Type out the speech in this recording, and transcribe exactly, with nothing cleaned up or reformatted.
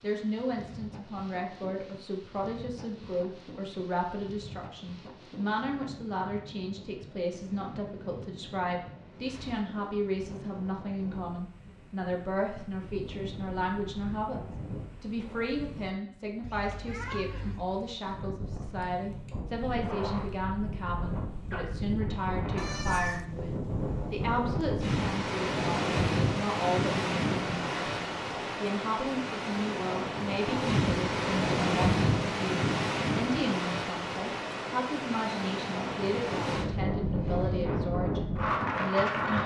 There is no instance upon record of so prodigious a growth or so rapid a destruction. The manner in which the latter change takes place is not difficult to describe. These two unhappy races have nothing in common, neither birth, nor features, nor language, nor habits. To be free with him signifies to escape from all the shackles of society. Civilization began in the cabin, but it soon retired to expire in the wind. The absolute supremacy of God is not all that we need. The inhabitants of the New World may be considered into the modern Indian in some sense, has his imagination played with its intended nobility of its origin, and this